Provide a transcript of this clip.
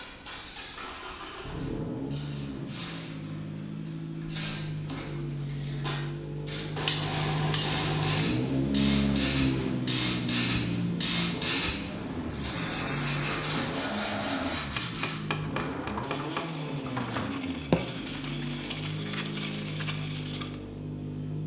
(no speech)